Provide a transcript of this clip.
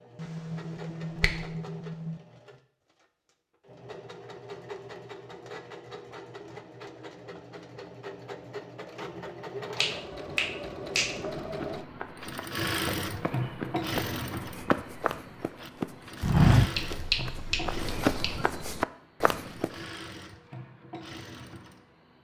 (no speech)